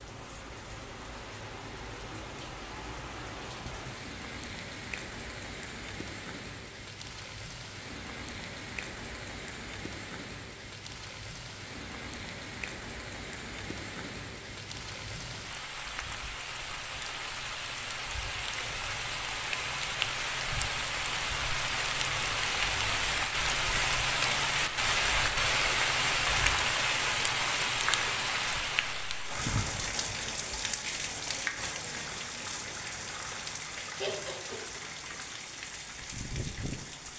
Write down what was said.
(no speech)